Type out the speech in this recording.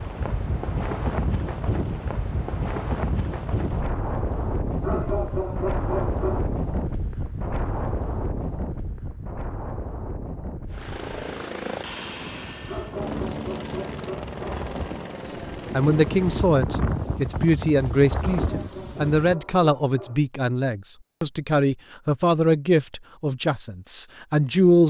And when the king saw it, its beauty and grace pleased him, and the red colour of its beak and legs, was to carry her father a gift of jacinths and jewels